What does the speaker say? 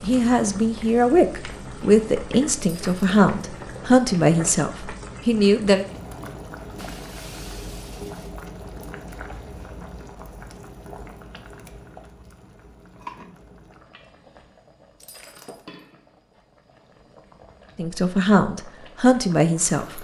He has been here a week, with the instinct of a hound, hunting by himself. He knew that instinct of a hound, hunting by himself.